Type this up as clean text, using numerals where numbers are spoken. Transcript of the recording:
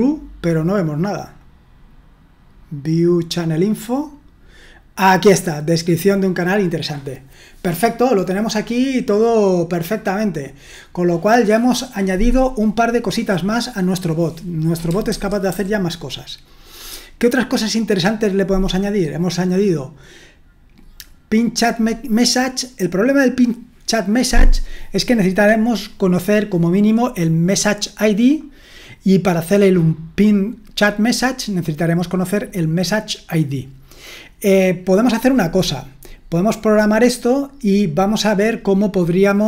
pero no vemos nada. View Channel Info. Aquí está, descripción de un canal interesante. Perfecto, lo tenemos aquí todo perfectamente. Con lo cual ya hemos añadido un par de cositas más a nuestro bot. Nuestro bot es capaz de hacer ya más cosas. ¿Qué otras cosas interesantes le podemos añadir? Hemos añadido Pin Chat Message. El problema del Pin Chat Message es que necesitaremos conocer como mínimo el Message ID, y para hacerle un Pin Chat Message necesitaremos conocer el Message ID. Podemos hacer una cosa, podemos programar esto y vamos a ver cómo podríamos